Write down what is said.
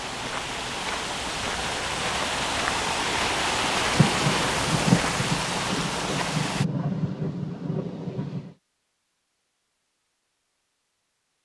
(no speech)